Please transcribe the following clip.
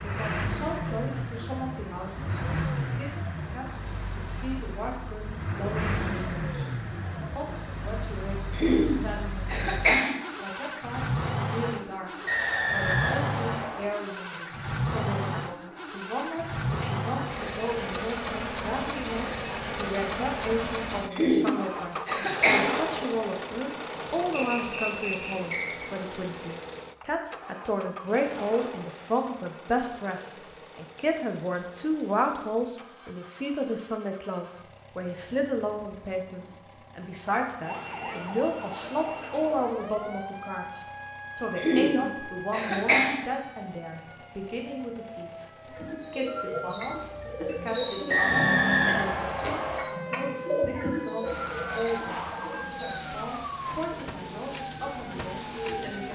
Soltando, a pessoa manter alto, tecido, guarda coisa, bote o olho, já lugar, all around the country of Holland 2020. Kat had torn a great hole in the front of her best dress, and Kit had worn 2 round holes in the seat of his Sunday clothes, where he slid along on the pavement. And besides that, the milk was slopped all over the bottom of the carts. So they ate up the one more then and there, beginning with the feet. Kit did one off, and Kat did the other, and until it's the biggest dog of all time.